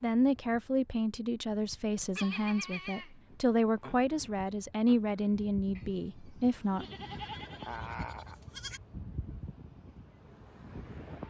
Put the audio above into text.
Then they carefully painted each other's faces and hands with it, till they were quite as red as any red Indian need be, if not